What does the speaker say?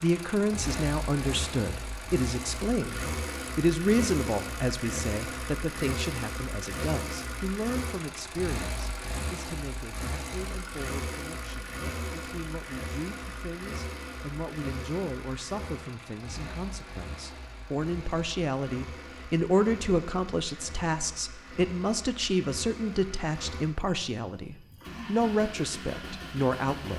The occurrence is now understood. It is explained. It is reasonable, as we say, that the thing should happen as it does. To learn from experience is to make a backward and forward connection between what we do to things and what we enjoy or suffer from things in consequence. Born in partiality, in order to accomplish its tasks, it must achieve a certain detached impartiality. No retrospect, nor outlook,